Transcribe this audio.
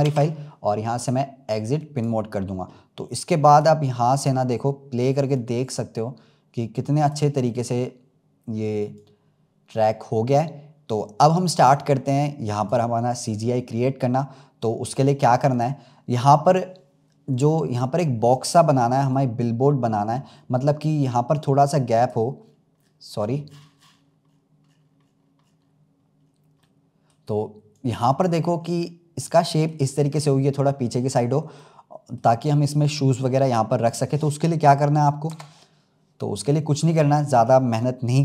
File और यहाँ से मैं एग्जिट पिन मोड कर दूंगा। तो इसके बाद आप यहाँ से ना देखो प्ले करके देख सकते हो कि कितने अच्छे तरीके से ये ट्रैक हो गया है। तो अब हम स्टार्ट करते हैं यहाँ पर हमारा CGI क्रिएट करना। तो उसके लिए क्या करना है, यहाँ पर एक बॉक्स सा बनाना है, हमें बिलबोर्ड बनाना है, मतलब कि यहाँ पर थोड़ा सा गैप हो, सॉरी। तो यहाँ पर देखो कि इसका शेप इस तरीके से हो, ये थोड़ा पीछे की साइड हो, ताकि हम इसमें शूज़ वगैरह यहाँ पर रख सके। तो उसके लिए क्या करना है आपको, तो उसके लिए कुछ नहीं करना है, ज़्यादा मेहनत नहीं